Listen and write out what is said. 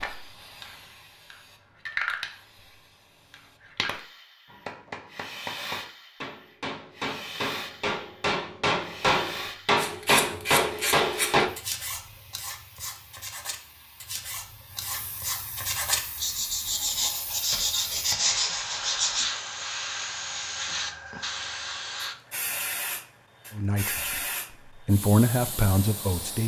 Nitrogen in 4.5 pounds of oats daily.